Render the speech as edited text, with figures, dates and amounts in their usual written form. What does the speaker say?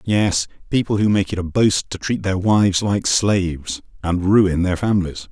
Yes, people who make it a boast to treat their wives like slaves and ruin their families.